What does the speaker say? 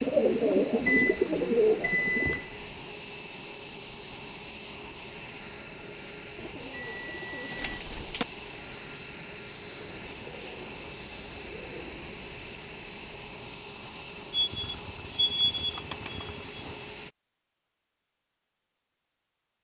(no speech)